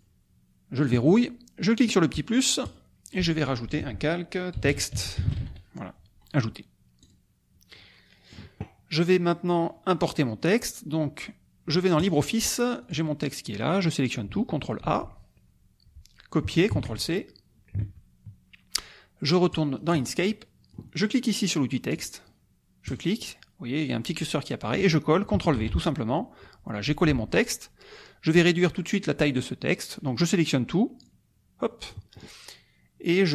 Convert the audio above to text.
Je le verrouille, je clique sur le petit plus, et je vais rajouter un calque, texte, voilà, ajouter. Je vais maintenant importer mon texte, donc je vais dans LibreOffice, j'ai mon texte qui est là, je sélectionne tout, CTRL-A, copier, CTRL-C, je retourne dans Inkscape, je clique ici sur l'outil texte, je clique, vous voyez, il y a un petit curseur qui apparaît, et je colle, CTRL-V, tout simplement. Voilà, j'ai collé mon texte. Je vais réduire tout de suite la taille de ce texte, donc je sélectionne tout, hop, et